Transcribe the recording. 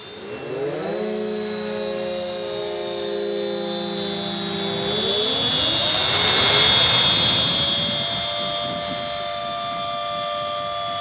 (no speech)